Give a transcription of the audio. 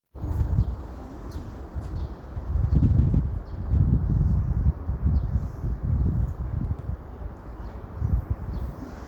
(no speech)